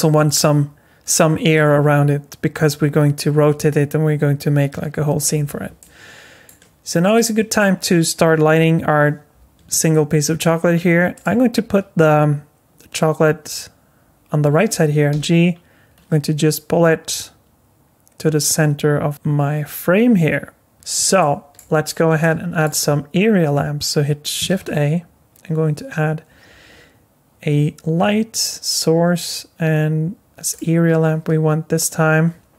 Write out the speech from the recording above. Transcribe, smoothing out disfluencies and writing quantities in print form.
want some air around it because we're going to rotate it and we're going to make like a whole scene for it. So now is a good time to start lighting our single piece of chocolate here. I'm going to put the chocolate on the right side here on G. I'm going to just pull it to the center of my frame here. So let's go ahead and add some area lamps. So hit Shift A. I'm going to add a light source, and as area lamp we want this time